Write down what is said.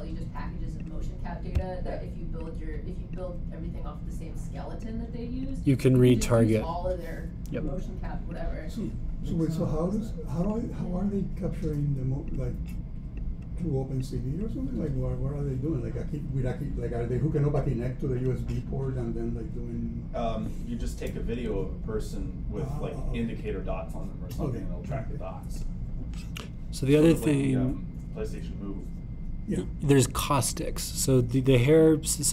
just packages of motion cap data that if you build everything off the same skeleton that they use, you can retarget all of their motion cap, whatever. So how are they capturing the through OpenCV or something? Like what are they doing? Like are they hooking up a Kinect to the USB port and then like doing? You just take a video of a person with like indicator dots on them or something, and they'll track the dots. So the other thing, PlayStation Move. Yeah. There's caustics. So the hair.